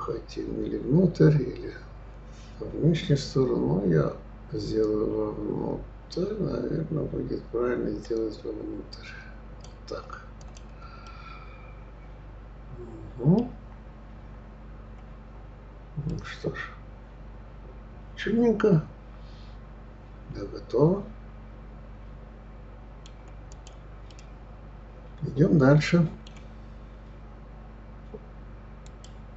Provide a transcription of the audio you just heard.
хотим или внутрь, или в внешнюю сторону. Я сделаю вовнутрь. Наверное, будет правильно сделать вовнутрь. Так. Угу. Ну что ж. Чудненько. Да, готово. Идем дальше.